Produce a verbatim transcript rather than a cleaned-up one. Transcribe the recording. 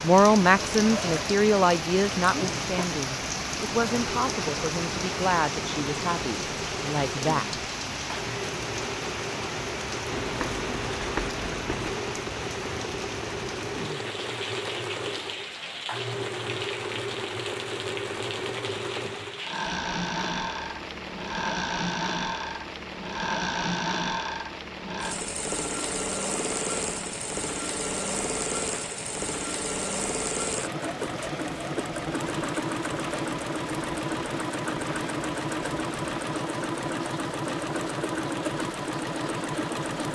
Moral maxims and ethereal ideas notwithstanding, it was impossible for him to be glad that she was happy, like that.